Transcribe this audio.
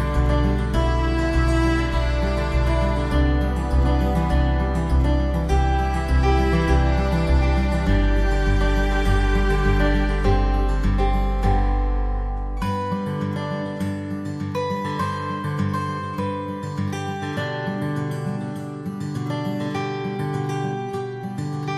(no speech)